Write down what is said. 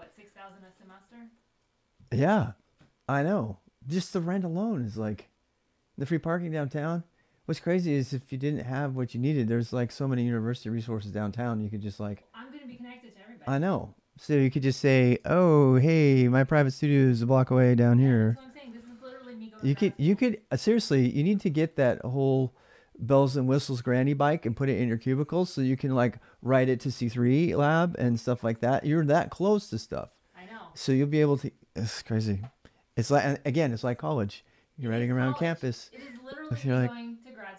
What, 6,000 a semester? Yeah, I know. Just the rent alone is like the free parking downtown. What's crazy is if you didn't have what you needed, there's like so many university resources downtown. You could just like. I'm going to be connected to everybody. I know. So you could just say, "Oh, hey, my private studio is a block away down here." That's what I'm saying. This is literally me going. You could seriously. You need to get that whole bells and whistles granny bike and put it in your cubicle so you can like ride it to C3 lab and stuff like that. You're that close to stuff. I know. So you'll be able to. It's crazy. It's like, again, it's like college. You're riding around campus. It is literally going to grad